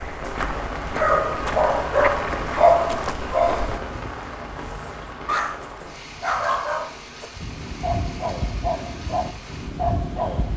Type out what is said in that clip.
(no speech)